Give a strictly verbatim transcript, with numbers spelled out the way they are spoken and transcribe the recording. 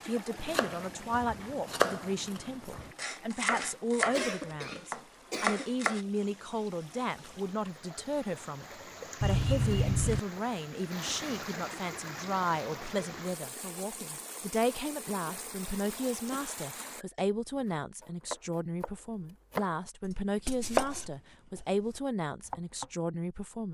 he had depended on a twilight walk to the Grecian temple, and perhaps all over the grounds, and an evening merely cold or damp would not have deterred her from it, but a heavy and settled rain even she could not fancy dry or pleasant weather for walking. The day came at last when Pinocchio's master was able to announce an extraordinary performance. Last when Pinocchio's master was able to announce an extraordinary performance.